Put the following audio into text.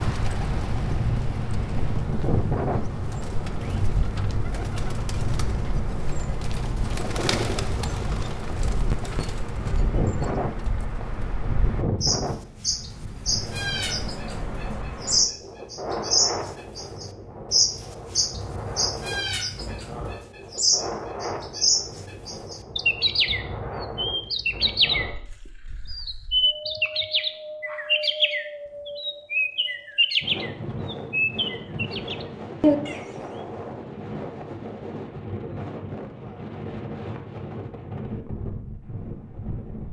(no speech)